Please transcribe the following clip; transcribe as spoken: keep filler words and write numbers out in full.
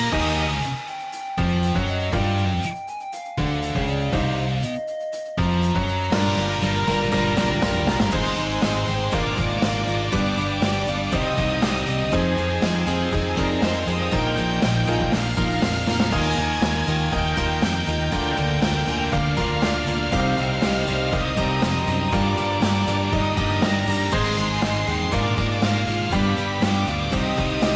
(no speech)